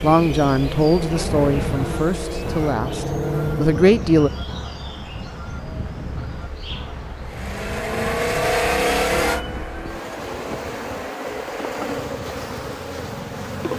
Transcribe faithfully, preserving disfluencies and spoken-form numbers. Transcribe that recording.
Long John told the story from first to last with a great deal of